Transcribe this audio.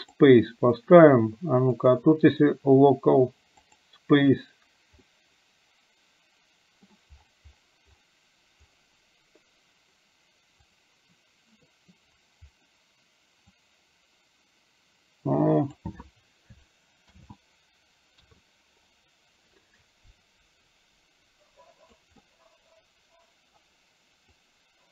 space поставим. А ну-ка, а тут если local space.